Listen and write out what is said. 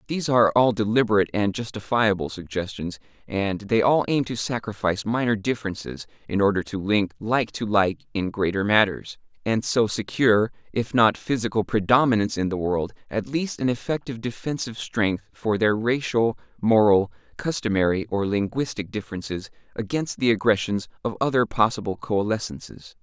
These are all deliberate and justifiable suggestions, and they all aim to sacrifice minor differences in order to link like to like in greater matters, and so secure, if not physical predominance in the world, at least an effective defensive strength for their racial, moral, customary, or linguistic differences against the aggressions of other possible coalescences.